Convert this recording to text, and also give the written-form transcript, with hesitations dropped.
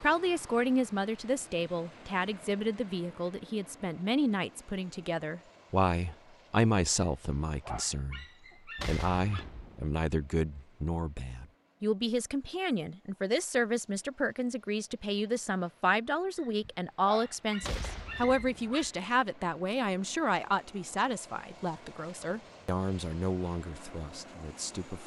Proudly escorting his mother to the stable, Tad exhibited the vehicle that he had spent many nights putting together. Why, I myself am my concern, and I am neither good nor bad. You will be his companion, and for this service, Mr. Perkins agrees to pay you the sum of $5 a week and all expenses. However, if you wish to have it that way, I am sure I ought to be satisfied, laughed the grocer. My arms are no longer thrust amid stupefying